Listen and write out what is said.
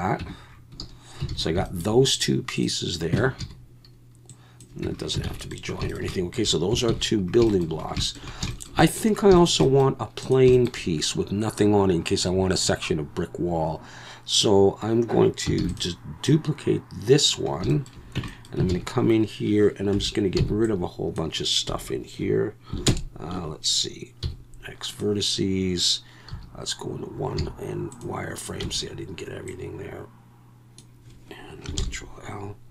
that. So I got those two pieces there. And it doesn't have to be joined or anything. Okay, so those are two building blocks. I think I also want a plain piece with nothing on it in case I want a section of brick wall. So I'm going to just duplicate this one, and I'm going to come in here, and I'm just going to get rid of a whole bunch of stuff in here. Let's see, X vertices. Let's go into one and wireframe. See, I didn't get everything there. And Control L.